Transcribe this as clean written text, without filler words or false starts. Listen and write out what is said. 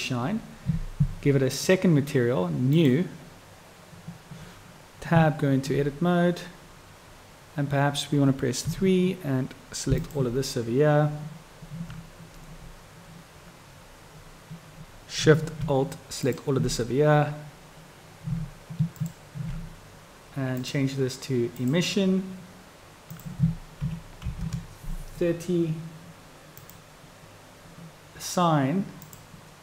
shine. Give it a second material, new. Tab, go into edit mode. And perhaps we want to press 3 and select all of this over here. Shift Alt, select all of this over here. And change this to emission 30. Assign